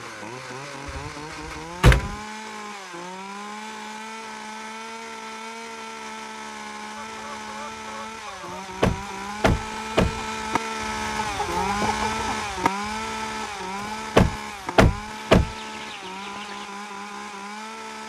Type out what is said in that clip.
(no speech)